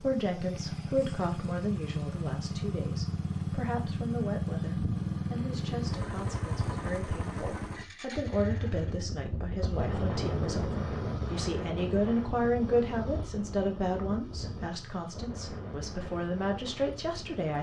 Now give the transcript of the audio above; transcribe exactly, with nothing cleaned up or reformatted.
Poor Jenkins, who had coughed more than usual the last two days, perhaps from the wet weather, and whose chest in consequence was very painful, had been ordered to bed this night by his wife when tea was over. "You see any good in acquiring good habits instead of bad ones?" asked Constance. "Was before the magistrates yesterday, I